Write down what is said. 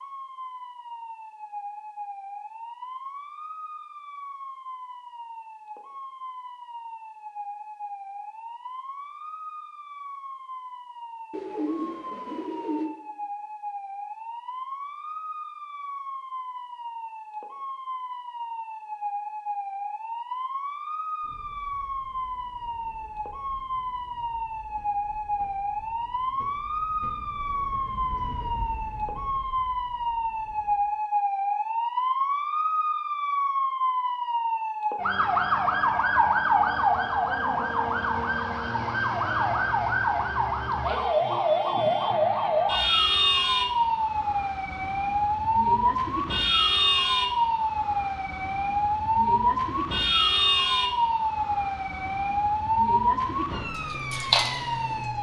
(no speech)